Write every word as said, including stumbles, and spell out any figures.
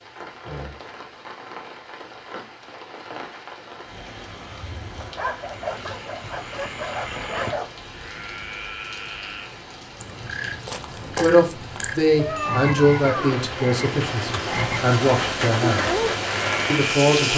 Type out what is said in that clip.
Yeah. What if they handle that data more sufficiently and wash their hands? See the fraud